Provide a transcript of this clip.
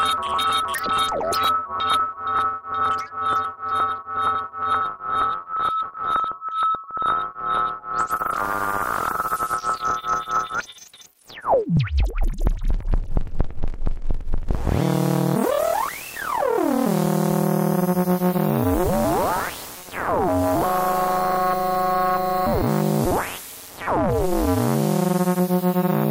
(no speech)